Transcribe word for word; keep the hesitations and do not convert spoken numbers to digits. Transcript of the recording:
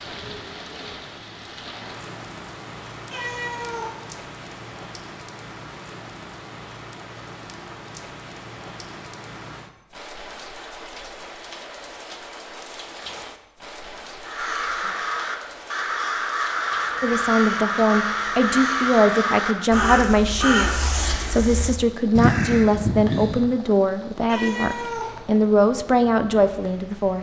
For the sound of the horn, I do feel as if I could jump out of my shoes. So his sister could not do less than open the door with a heavy heart, and the rose sprang out joyfully into the forest.